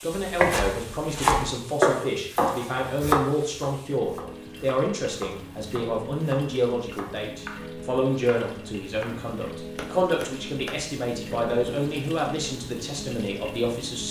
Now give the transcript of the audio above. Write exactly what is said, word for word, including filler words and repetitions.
Governor Elko has promised to get me some fossil fish to be found only in North Strond Fjord. They are interesting as being of unknown geological date, following journal to his own conduct. Conduct which can be estimated by those only who have listened to the testimony of the officers